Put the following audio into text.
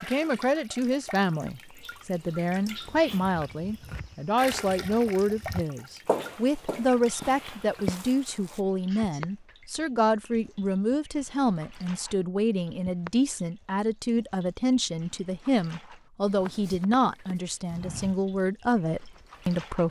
became a credit to his family," said the Baron, quite mildly, "and I slight no word of his." With the respect that was due to holy men, Sir Godfrey removed his helmet and stood waiting in a decent attitude of attention to the hymn, although he did not understand a single word of it.